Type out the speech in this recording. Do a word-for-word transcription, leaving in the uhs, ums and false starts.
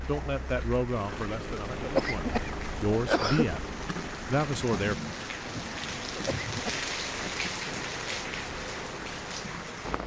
Don't let that rogue off for less than one hundred twenty. Yours, V F. Vavasor there.